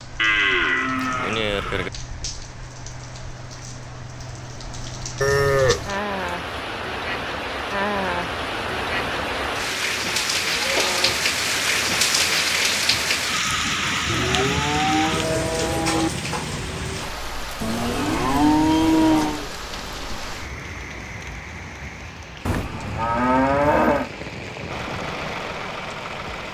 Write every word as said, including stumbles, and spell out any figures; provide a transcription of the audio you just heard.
Ini rekan-rekan.